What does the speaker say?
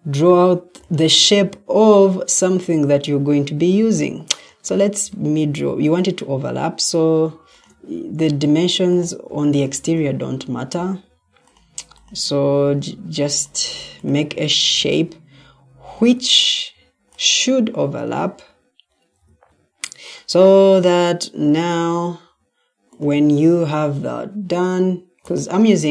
draw out the shape of something that you're going to be using. So let's draw. You want it to overlap, so the dimensions on the exterior don't matter. So just make a shape which should overlap, so that now when you have that done, because I'm using